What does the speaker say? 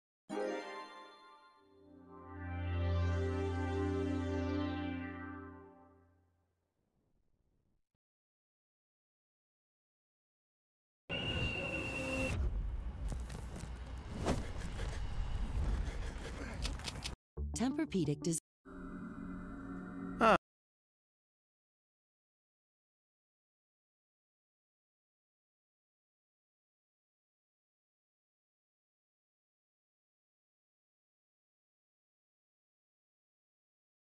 Tempur-Pedic does.